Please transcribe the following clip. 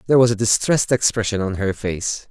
There was a distressed expression on her face.